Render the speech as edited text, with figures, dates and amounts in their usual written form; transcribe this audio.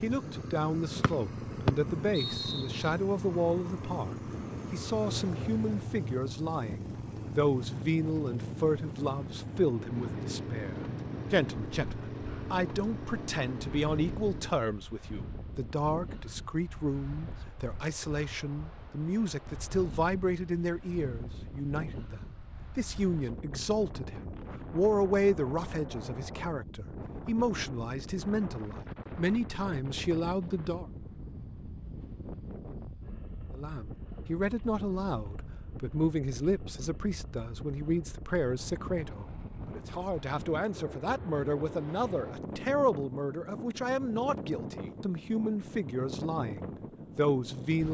He looked down the slope, and at the base, in the shadow of the wall of the park, he saw some human figures lying. Those venal and furtive loves filled him with despair. Gentlemen, I don't pretend to be on equal terms with you. The dark, discreet room, their isolation, the music that still vibrated in their ears, united them. This union exalted him, wore away the rough edges of his character, emotionalized his mental life. Many times she allowed the dark. The lamp. He read it not aloud, but moving his lips as a priest does when he reads the prayers Secreto. But it's hard to have to answer for that murder with another, a terrible murder of which I am not guilty. Some human figures lying. Those venal